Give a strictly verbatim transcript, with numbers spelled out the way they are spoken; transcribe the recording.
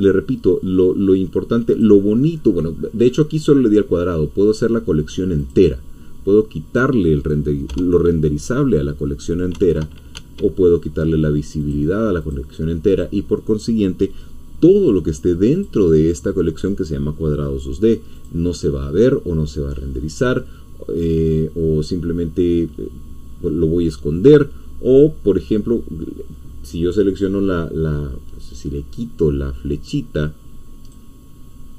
Le repito, lo, lo importante, lo bonito, bueno, de hecho aquí solo le di al cuadrado, puedo hacer la colección entera, puedo quitarle el render, lo renderizable a la colección entera, o puedo quitarle la visibilidad a la colección entera, y por consiguiente, todo lo que esté dentro de esta colección que se llama cuadrados dos D, no se va a ver o no se va a renderizar, eh, o simplemente lo voy a esconder, o por ejemplo, si yo selecciono la, la si le quito la flechita